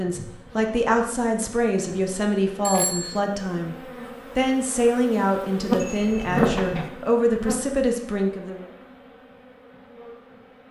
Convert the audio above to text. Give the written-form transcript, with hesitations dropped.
like the outside sprays of Yosemite Falls in flood time, then sailing out into the thin azure over the precipitous brink of the river.